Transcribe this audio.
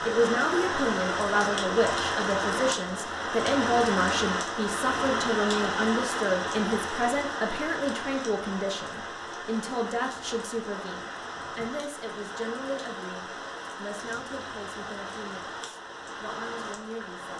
It was now the opinion, or rather the wish, of the physicians that M. Valdemar should be suffered to remain undisturbed in his present, apparently tranquil condition, until death should supervene, and this, it was generally agreed, must now take place within a few minutes. The arms were nearly set.